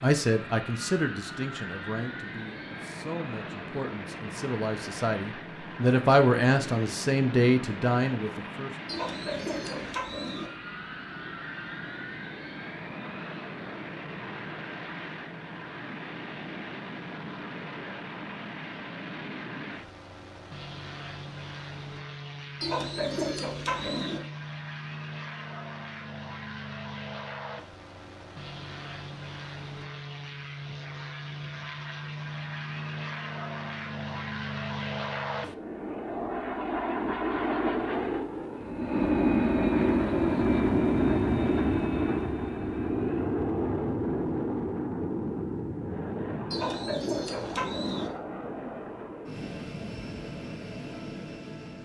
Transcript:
I said, I consider distinction of rank to be of so much importance in civilized society that if I were asked on the same day to dine with the first...